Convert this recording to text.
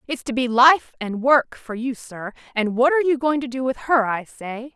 It's to be life and work for you, sir, and what are you going to do with her, I say?